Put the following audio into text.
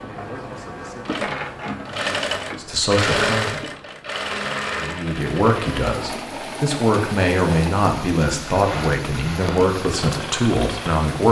It's the social contact, the immediate work he does. This work may or may not be less thought-awakening than work with simple tools. Now,